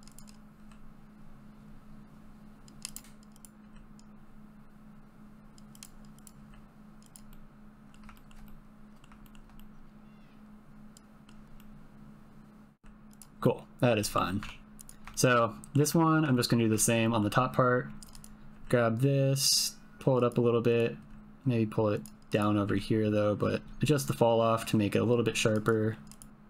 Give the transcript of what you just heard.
Cool, that is fine. So this one, I'm just gonna do the same on the top part. Grab this, pull it up a little bit, maybe pull it down over here though, but adjust the fall off to make it a little bit sharper.